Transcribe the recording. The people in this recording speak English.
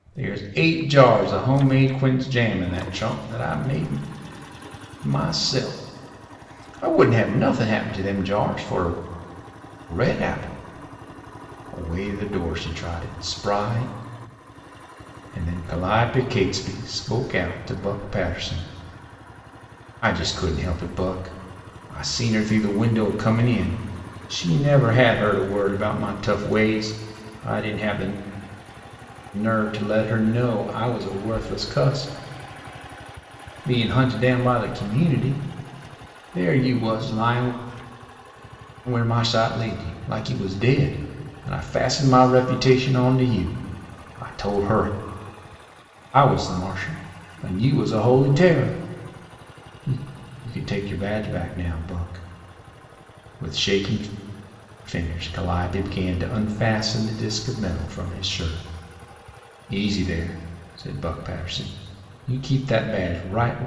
There's 8 jars of homemade quince jam in that trunk that I made myself. I wouldn't have nothing happen to them jars for a red apple. Away the door she trotted, spry, and then Calliope Catesby spoke out to Buck Patterson. I just couldn't help it, Buck. I seen her through the window coming in. She never had heard a word about my tough ways. I didn't have the nerve to let her know I was a worthless cuss. Being hunted down by the community, there you was lying where my shot laid you, like you was dead, and I fastened my reputation onto you. I told her I was the marshal, and you was a holy terror. You can take your badge back now, Buck. With shaking fingers, Calliope began to unfasten the disc of metal from his shirt. Easy there, said Buck Patterson. You keep that badge right